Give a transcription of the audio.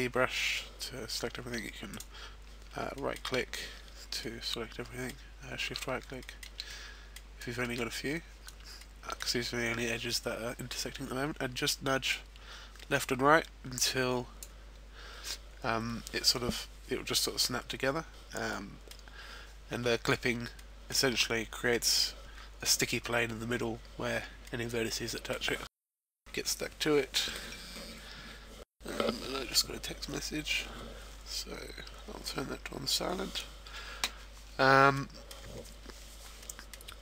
brush to select everything. You can right click to select everything, shift right click if you've only got a few, because these are the only edges that are intersecting at the moment, and just nudge left and right until it will just sort of snap together, and the clipping essentially creates a sticky plane in the middle where any vertices that touch it get stuck to it. And I just got a text message, so I'll turn that on silent.